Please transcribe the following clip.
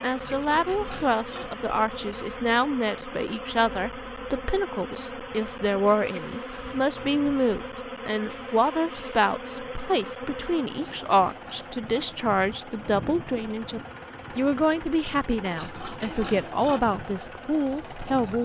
As the lateral thrust of the arches is now met by each other, the pinnacles, if there were any, must be removed, and waterspouts placed between each arch to discharge the double drainage of. You are going to be happy now, and forget all about this cruel, terrible